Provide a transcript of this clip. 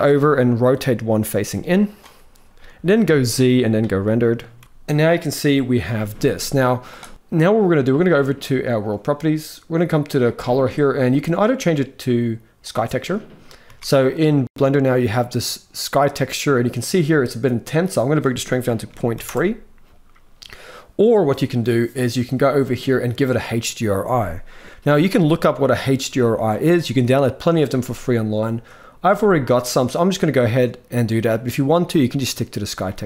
over and rotate one facing in, and then go Z and then go rendered. And now you can see we have this. Now what we're gonna do, we're gonna go over to our world properties. We're gonna come to the color here, and you can either change it to sky texture. So in Blender now you have this sky texture, and you can see here it's a bit intense. So I'm gonna bring the strength down to 0.3. Or what you can do is you can go over here and give it a HDRI. Now you can look up what a HDRI is. You can download plenty of them for free online. I've already got some, so I'm just gonna go ahead and do that. If you want to, you can just stick to the sky texture.